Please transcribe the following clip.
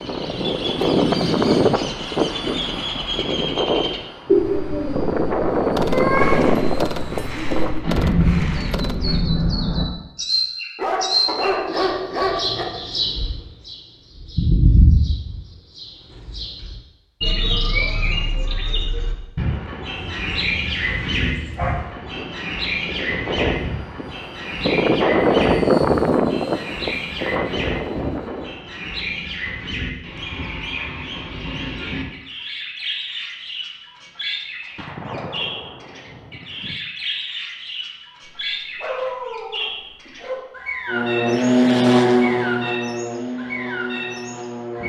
(no speech)